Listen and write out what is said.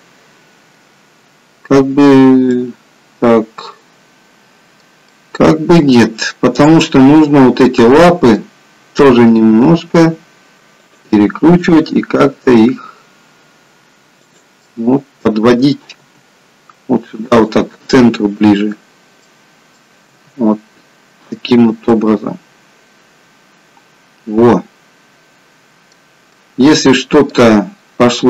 как бы нет, потому что нужно вот эти лапы тоже немножко перекручивать и как-то их вот подводить вот сюда, вот так, к центру ближе. Вот таким вот образом. Вот. Если что-то пошло